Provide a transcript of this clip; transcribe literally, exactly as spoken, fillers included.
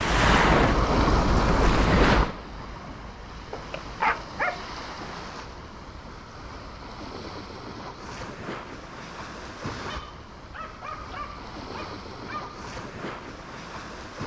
(no speech)